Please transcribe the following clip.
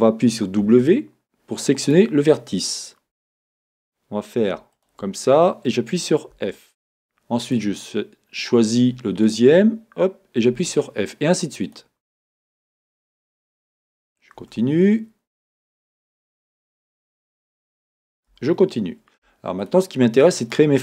On va appuyer sur W pour sélectionner le vertice. On va faire comme ça et j'appuie sur F. Ensuite, je choisis le deuxième, hop, et j'appuie sur F, et ainsi de suite. Je continue. Je continue. Alors maintenant, ce qui m'intéresse, c'est de créer mes